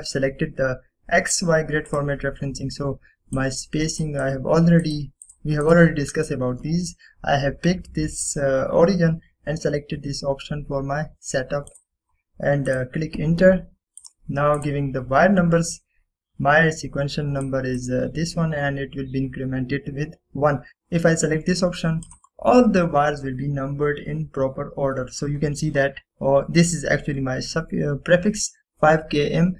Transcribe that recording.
selected the XY grid format referencing. So my spacing, we have already discussed about these. I have picked this origin and selected this option for my setup and click enter. Now giving the wire numbers, my sequential number is this one, and it will be incremented with 1. If I select this option, all the wires will be numbered in proper order. So you can see that this is actually my prefix 5km,